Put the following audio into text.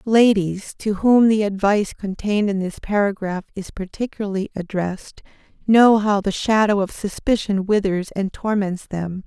Ladies, to whom the advice contained in this paragraph is particularly addressed, know how the shadow of suspicion withers and torments them,